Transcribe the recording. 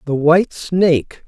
The white snake